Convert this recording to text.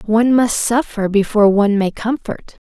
One must suffer before one may comfort.